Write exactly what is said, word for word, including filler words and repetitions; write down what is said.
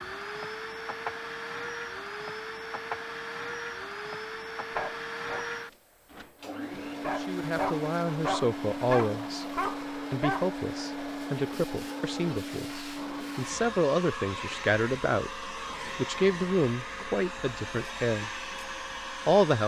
She would have to lie on her sofa always, and be hopeless, and a cripple, or seen before, and several other things were scattered about, which gave the room quite a different air. All the house